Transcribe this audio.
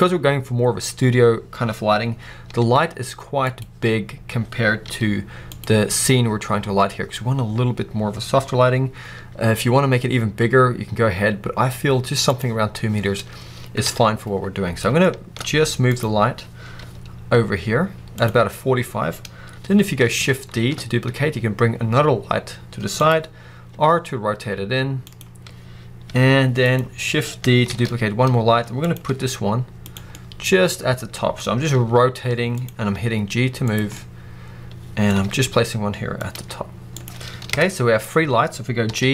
Because we're going for more of a studio kind of lighting, the light is quite big compared to the scene we're trying to light here, because we want a little bit more of a softer lighting. If you want to make it even bigger, you can go ahead, but I feel just something around 2 meters is fine for what we're doing. So I'm going to just move the light over here at about a 45. Then if you go Shift D to duplicate, you can bring another light to the side, R to rotate it in, and then Shift D to duplicate one more light. And we're going to put this one just at the top. So I'm just rotating and I'm hitting G to move, and I'm just placing one here at the top. Okay, so we have 3 lights. If we go G